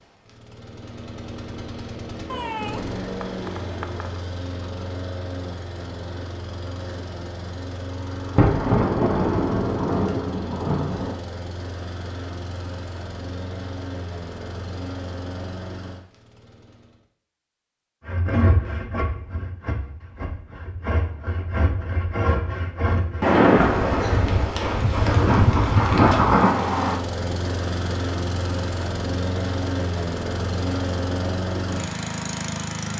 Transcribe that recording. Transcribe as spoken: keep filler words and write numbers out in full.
(no speech)